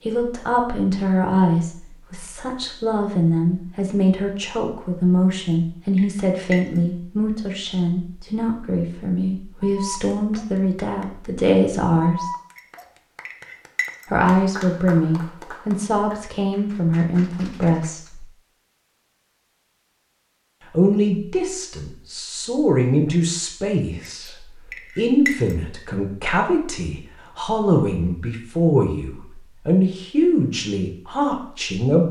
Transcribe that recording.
He looked up into her eyes with such love in them as made her choke with emotion, and he said faintly, Mutter Shen, do not grieve for me. We have stormed the redoubt. The day is ours. Her eyes were brimming, and sobs came from her infant breast. Only distance soaring into space, infinite concavity hollowing before you, and hugely arching above.